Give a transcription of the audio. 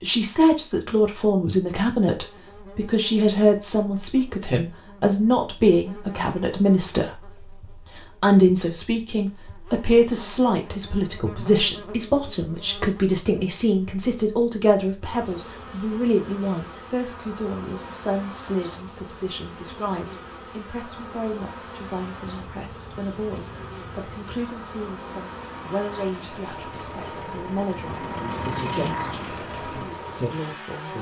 She said that Lord Fawn was in the Cabinet, because she had heard some one speak of him as not being a Cabinet Minister, and in so speaking appeared to slight his political position. His bottom, which could be distinctly seen, consisted altogether of pebbles brilliantly white. First coup d'œil as the sun slid into the position described impressed me very much as I have been impressed when a boy by the concluding scene of some well-arranged theatrical spectacle or melodrama. "Against you," said Lord Fawn.